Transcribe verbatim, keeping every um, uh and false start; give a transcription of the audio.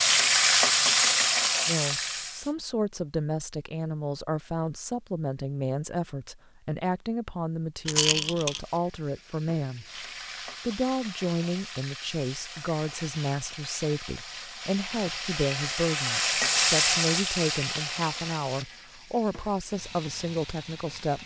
Well, some sorts of domestic animals are found supplementing man's efforts and acting upon the material world to alter it for man. The dog joining in the chase guards his master's safety and helps to bear his burdens. Steps may be taken in half an hour or a process of a single technical step